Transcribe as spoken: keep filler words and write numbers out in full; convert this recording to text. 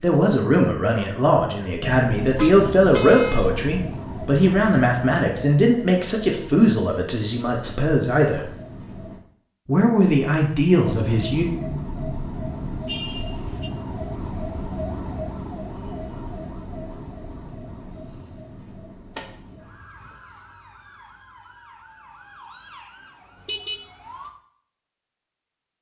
There was a rumor running at large in the academy that the old fellow wrote poetry, but he ran the mathematics and didn't make such a foozle of it as you might suppose either. Where were the ideals of his youth?